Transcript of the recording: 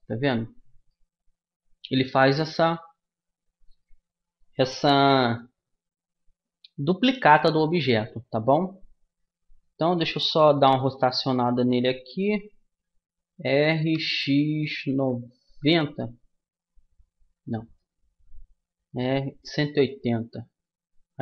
Tá vendo? Ele faz essa duplicata do objeto, tá bom? Então deixa eu só dar uma rotacionada nele aqui. RX90. Não. R180.